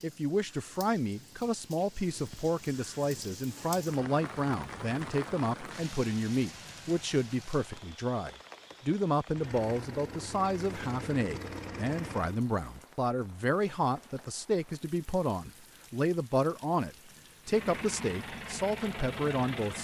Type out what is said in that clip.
If you wish to fry meat, cut a small piece of pork into slices and fry them a light brown. Then take them up and put in your meat, which should be perfectly dry. Do them up into balls about the size of half an egg and fry them brown. Platter very hot that the steak is to be put on. Lay the butter on it. Take up the steak, salt and pepper it on both